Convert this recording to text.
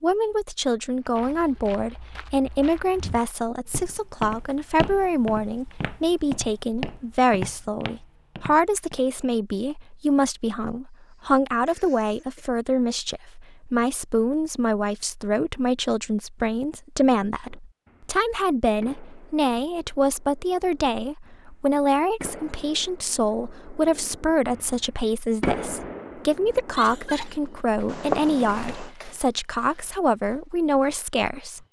Women with children going on board an immigrant vessel at 6 o'clock on a February morning may be taken very slowly. Hard as the case may be, you must be hung out of the way of further mischief. My spoons, my wife's throat, my children's brains demand that. Time had been, nay, it was but the other day, when Alaric's impatient soul would have spurred at such a pace as this. Give me the cock that can crow in any yard. Such cocks, however, we know are scarce.